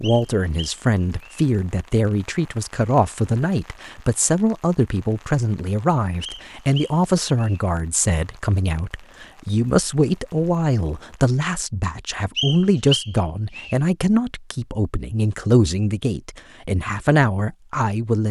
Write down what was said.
Walter and his friend feared that their retreat was cut off for the night, but several other people presently arrived, and the officer on guard said, coming out, "You must wait a while. The last batch have only just gone, and I cannot keep opening and closing the gate. In half an hour I will let